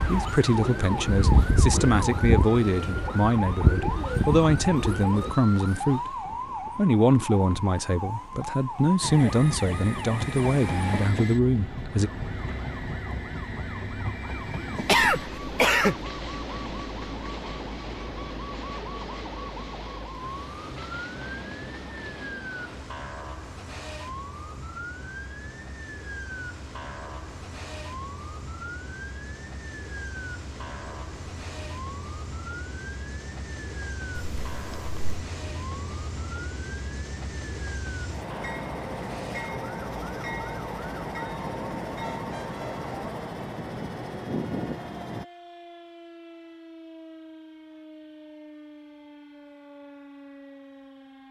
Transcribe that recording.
These pretty little pensioners systematically avoided my neighbourhood, although I tempted them with crumbs and fruit. Only one flew onto my table, but had no sooner done so than it darted away and went out of the room, as if